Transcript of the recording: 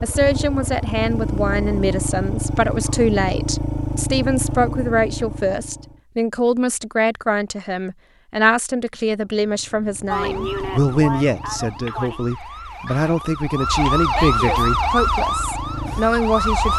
A surgeon was at hand with wine and medicines, but it was too late. Stephen spoke with Rachel first, then called Mr. Gradgrind to him and asked him to clear the blemish from his name. "We'll win yet," said Dick hopefully, "but I don't think we can achieve any big victory." Hopeless. Knowing what he should